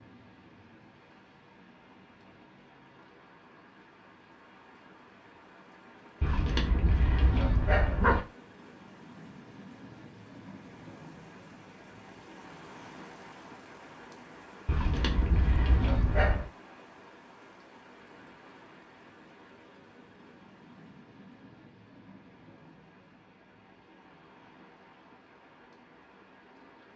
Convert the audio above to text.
(no speech)